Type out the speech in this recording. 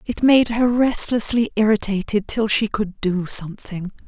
It made her restlessly irritated till she could do something.